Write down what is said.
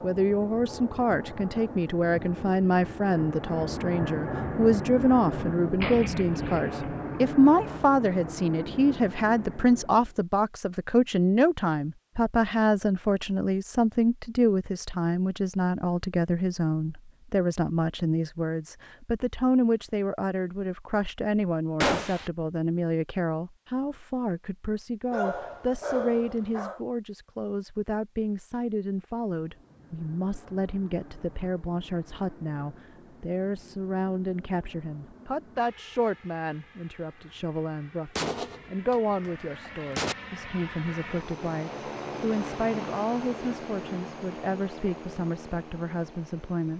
whether your horse and cart can take me to where I can find my friend, the tall stranger, who was driven off in Reuben Goldstein's cart." "If my father had seen it, he'd have had the prince off the box of the coach in no time." "Papa has, unfortunately, something to do with his time which is not altogether his own." There was not much in these words, but the tone in which they were uttered would have crushed anyone more susceptible than Amelia Carroll. How far could Percy go, thus arrayed in his gorgeous clothes, without being sighted and followed? We must let him get to the Père Blanchard's hut now. There surround and capture him. "Cut that short, man," interrupted Chauvelin roughly, "and go on with your story." This came from his afflicted wife, who, in spite of all his misfortunes, would ever speak with some respect of her husband's employment.